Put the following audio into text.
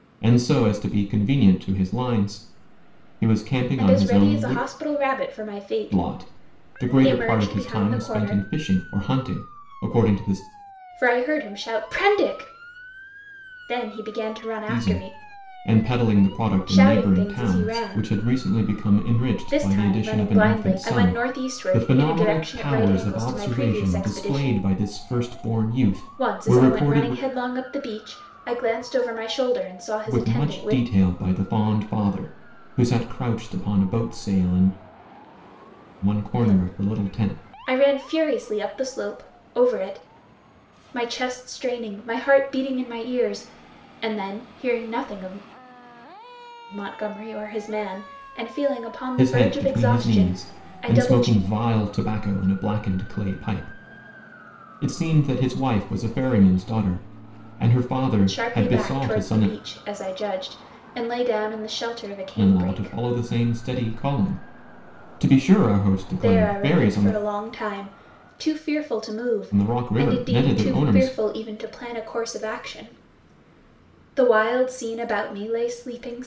and so as to be convenient to his lines. He was camping on his own as a hospital rabbit for my fate. Lot. The greater part of his time was spent in fishing or hunting, according to this. For I heard him shout, "Prendick!" Then he began to run after me, and peddling the product in neighboring towns, which had recently become enriched by the addition of an infant son. The phenomenal powers of observation displayed by this firstborn youth were reported running headlong up the beach. I glanced over my shoulder and saw his attendant with much detail by the fond father, who sat crouched upon a boat sail in one corner of the little tent. I ran furiously up the slope, over it, my chest straining, my heart beating in my ears, and then, hearing nothing of Montgomery or his man, and feeling upon the verge of exhaustion, I smoking vile tobacco in a blackened clay pipe. It seemed that his wife was a ferryman's daughter, and her father had besought his son beach, as I judged, and lay down in the shelter of a canebrake. To follow the same steady calling. To be sure, our host declared, berries on for a long time, too fearful to move, and the Rock River, and indeed too fearful even to plan a course of action. The wild scene about me lay sleeping